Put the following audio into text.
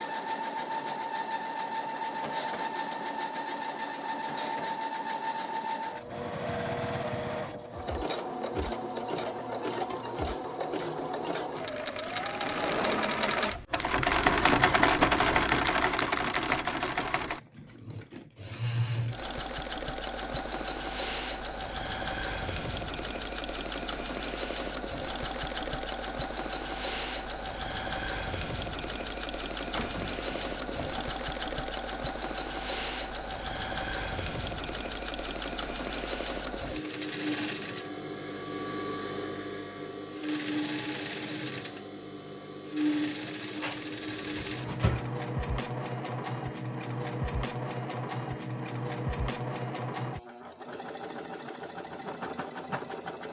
(no speech)